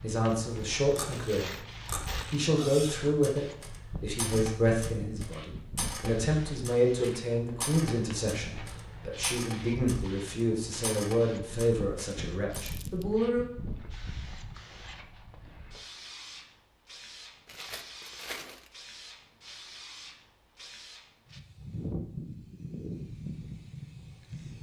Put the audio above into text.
His answer was short and clear. He shall go through with it if he has breath in his body. An attempt is made to obtain the Queen's intercession, but she indignantly refused to say a word in favour of such a wretch. The Boolaroo?